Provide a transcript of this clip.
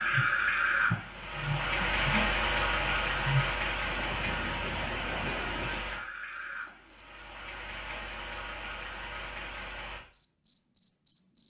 (no speech)